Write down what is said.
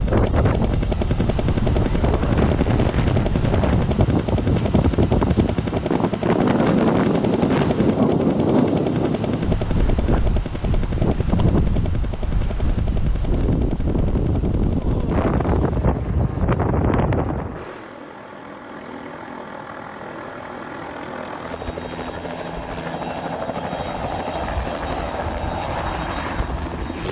(no speech)